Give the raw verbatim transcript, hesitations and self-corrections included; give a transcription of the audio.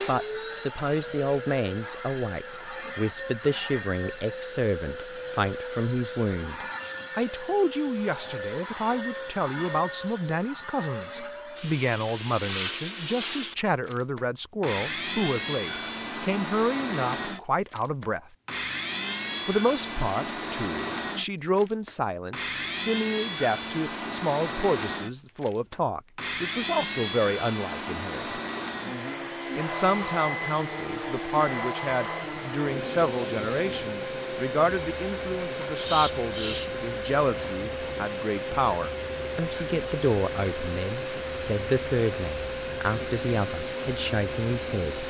But suppose the old man's awake, whispered the shivering ex-servant, faint from his wound. I told you yesterday that I would tell you about some of Danny's cousins, began Old Mother Nature, just as Chatterer the Red Squirrel, who was late, came hurrying up quite out of breath. For the most part, too, she drove in silence, seemingly deaf to Small Porges' flow of talk, which was also very unlike in her. In some town councils, the party which had, during several generations, regarded the influence of the stockholders with jealousy had great power. "Won't you get the door open, then?" said the third man, after the other had shaken his head.